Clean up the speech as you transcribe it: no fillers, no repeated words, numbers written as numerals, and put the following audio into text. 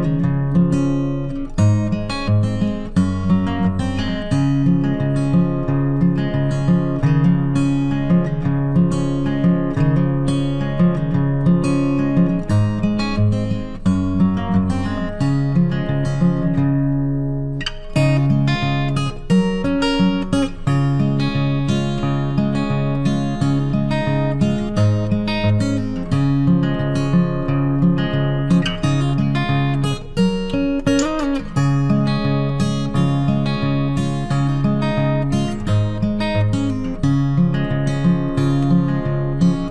(no speech)